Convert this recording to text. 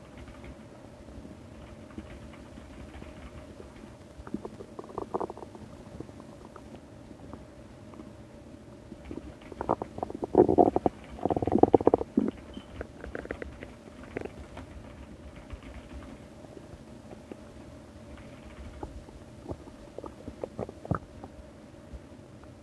(no speech)